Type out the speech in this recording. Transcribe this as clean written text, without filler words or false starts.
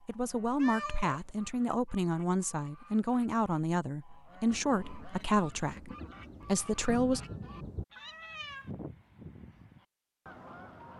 It was a well-marked path entering the opening on one side and going out on the other. In short, a cattle track. As the trail was